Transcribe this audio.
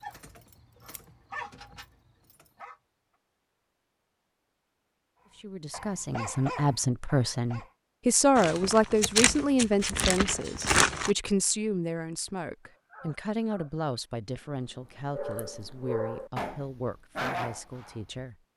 She were discussing some absent person. His sorrow was like those recently invented furnaces, which consume their own smoke. And cutting out a blouse by differential calculus is weary, uphill work for a high school teacher.